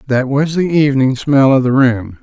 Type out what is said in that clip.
That was the evening smell of the room.